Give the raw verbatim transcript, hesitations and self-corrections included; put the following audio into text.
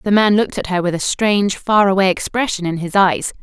The man looked at her with a strange, faraway expression in his eyes.